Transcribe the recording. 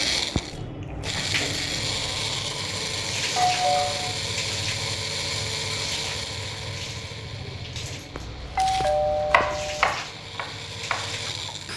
(no speech)